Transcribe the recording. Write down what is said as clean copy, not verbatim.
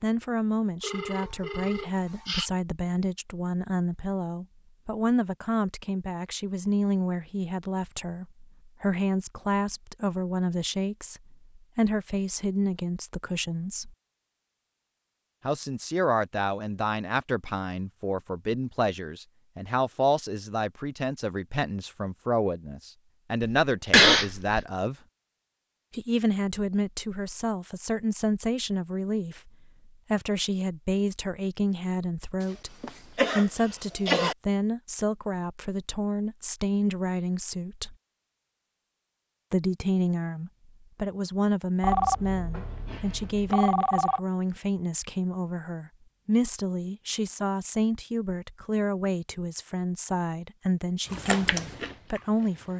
Then for a moment she dropped her bright head beside the bandaged one on the pillow, but when the Vicomte came back she was kneeling where he had left her, her hands clasped over one of the sheiks and her face hidden against the cushions. How sincere art thou in thine afterpine for forbidden pleasures, and how false is thy pretense of repentance from frowardness. And another tale is that of... She even had to admit to herself a certain sensation of relief after she had bathed her aching head and throat and substituted a thin silk wrap for the torn, stained riding suit. The detaining arm, but it was one of Ahmed's men, and she gave in as a growing faintness came over her. Mistily she saw Saint Hubert clear a way to his friend's side, and then she fainted, but only for